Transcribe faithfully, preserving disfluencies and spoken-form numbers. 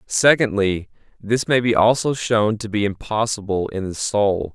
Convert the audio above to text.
Secondly, this may be also shown to be impossible in the soul,